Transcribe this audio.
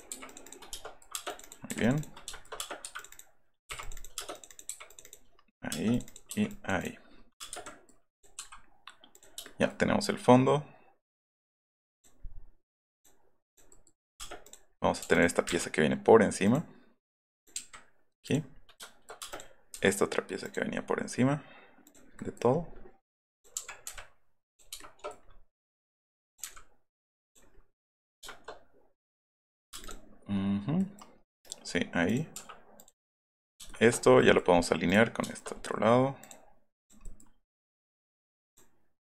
Muy bien. Ahí y ahí. Ya tenemos el fondo. Vamos a tener esta pieza que viene por encima. Aquí. Esta otra pieza que venía por encima de todo. Sí, ahí. Esto ya lo podemos alinear con este otro lado.